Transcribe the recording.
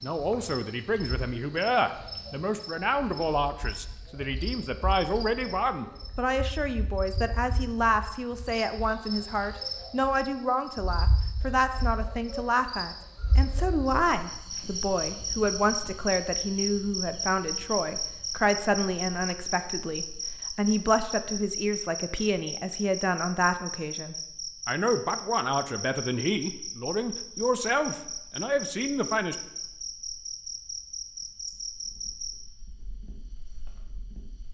Know also that he brings with him Hubert, the most renowned of all archers, so that he deems the prize already won. But I assure you, boys, that as he laughs he will say at once in his heart, "No, I do wrong to laugh, for that's not a thing to laugh at." "And so do I." The boy, who had once declared that he knew who had founded Troy, cried suddenly and unexpectedly, and he blushed up to his ears like a peony, as he had done on that occasion. "I know but one archer better than he, Loring, yourself, and I have seen the finest..."